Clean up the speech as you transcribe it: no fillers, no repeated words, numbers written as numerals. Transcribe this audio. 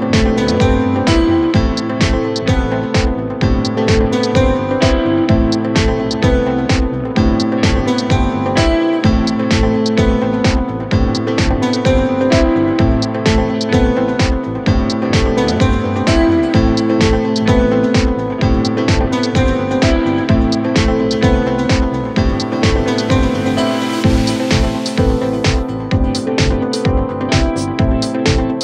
(no speech)